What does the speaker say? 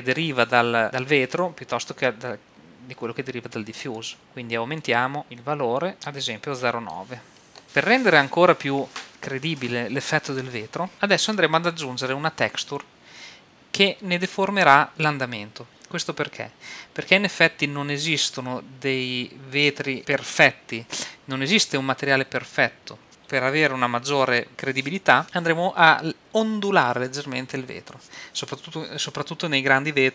deriva dal vetro piuttosto che di quello che deriva dal diffuso. Quindi aumentiamo il valore, ad esempio 0,9. Per rendere ancora più credibile l'effetto del vetro, adesso andremo ad aggiungere una texture che ne deformerà l'andamento. Questo perché? Perché in effetti non esistono dei vetri perfetti, non esiste un materiale perfetto. Per avere una maggiore credibilità andremo a ondulare leggermente il vetro, soprattutto nei grandi vetri